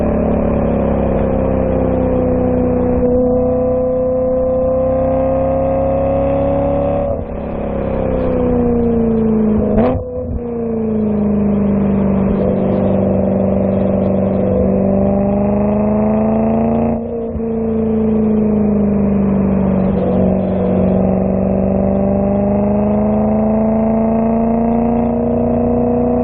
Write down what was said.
(no speech)